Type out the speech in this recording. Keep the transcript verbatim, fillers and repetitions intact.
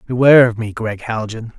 Beware of me, Greg Haljan.